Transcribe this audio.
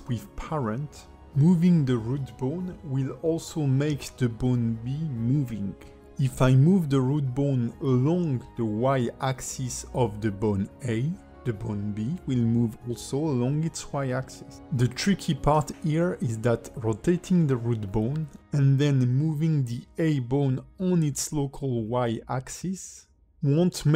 with parent, moving the root bone will also make the bone be moving. If I move the root bone along the y-axis of the bone A, the bone B will move also along its y-axis. The tricky part here is that rotating the root bone and then moving the A bone on its local y-axis won't